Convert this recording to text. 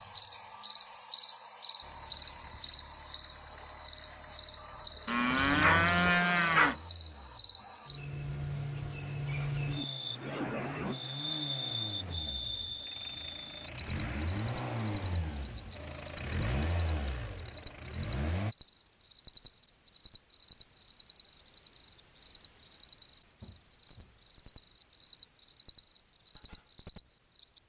(no speech)